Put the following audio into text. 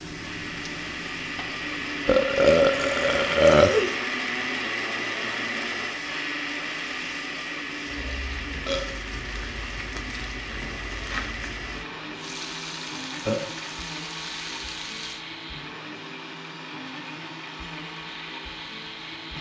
(no speech)